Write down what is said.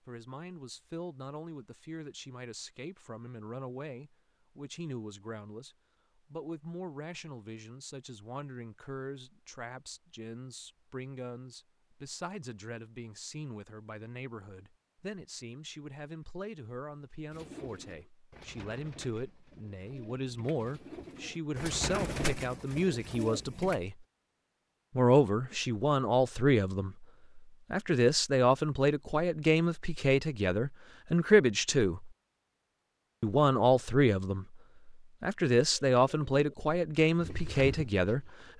for his mind was filled not only with the fear that she might escape from him and run away, which he knew was groundless, but with more rational visions such as wandering curs, traps, gins, spring guns, besides a dread of being seen with her by the neighborhood. Then it seemed she would have him play to her on the pianoforte. She led him to it, nay, what is more, she would herself pick out the music he was to play. Moreover, she won all 3 of them. After this, they often played a quiet game of piquet together, and cribbage too. She won all 3 of them. After this, they often played a quiet game of piquet together,